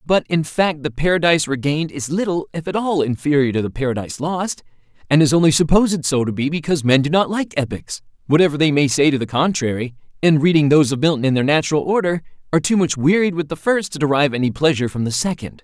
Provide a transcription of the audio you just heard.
But in fact, the paradise regained is little, if at all, inferior to the paradise lost, and is only supposed so to be because men do not like epics, whatever they may say to the contrary, and reading those of Milton in their natural order, are too much wearied with the first to derive any pleasure from the second.